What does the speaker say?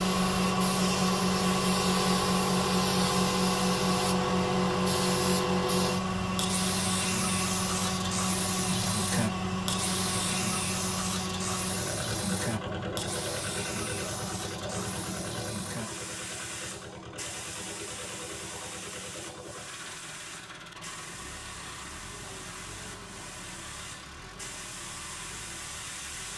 (no speech)